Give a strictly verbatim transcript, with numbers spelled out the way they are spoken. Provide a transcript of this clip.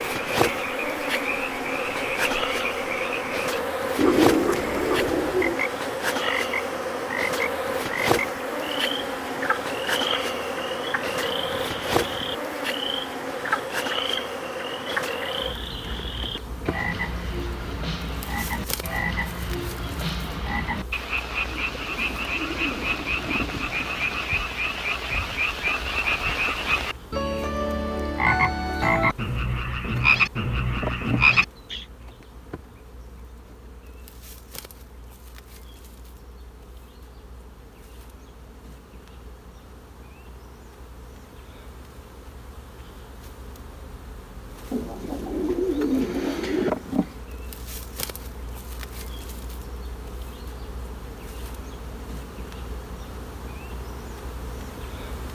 (no speech)